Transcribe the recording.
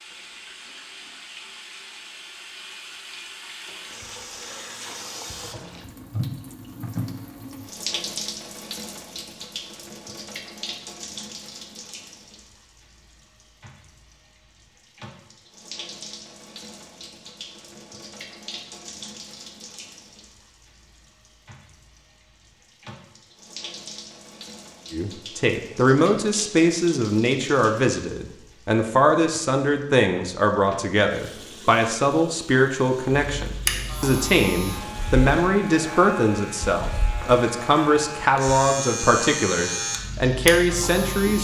Tape. The remotest spaces of nature are visited, and the farthest sundered things are brought together by a subtle spiritual connection. As attained, the memory disburthens itself of its cumbrous catalogues of particulars and carries centuries